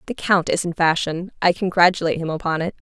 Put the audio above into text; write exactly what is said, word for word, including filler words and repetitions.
The Count is in fashion. I congratulate him upon it.